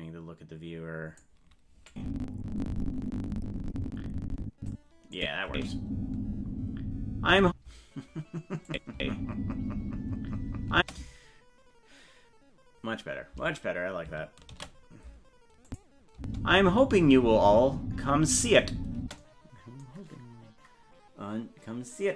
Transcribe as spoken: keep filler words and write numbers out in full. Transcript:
to look at the viewer. Yeah, that works. I'm... I'm... Much better. Much better. I like that. I'm hoping you will all come see it. I'm hoping... Uh, come see it.